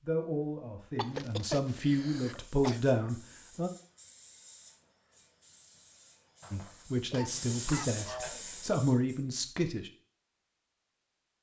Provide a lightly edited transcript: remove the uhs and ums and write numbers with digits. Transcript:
Though all are thin and some few looked pulled down, which they still possessed. Some were even skittish.